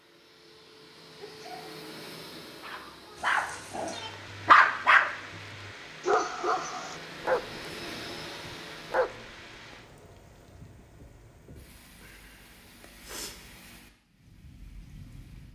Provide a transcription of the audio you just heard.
(no speech)